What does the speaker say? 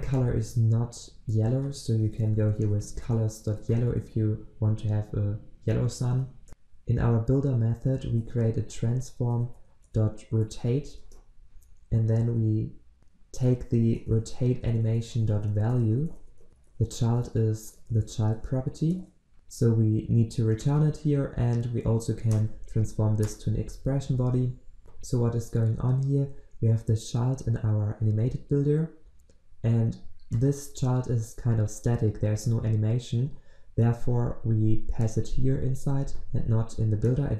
color is not yellow, so you can go here with colors.yellow if you want to have a yellow sun. In our builder method, we create a transform.rotate, and then we take the rotate animation.value. The child is the child property, so we need to return it here, and we also can transform this to an expression body. So what is going on here? We have the child in our animated builder, and this child is kind of static, there's no animation. Therefore, we pass it here inside and not in the builder.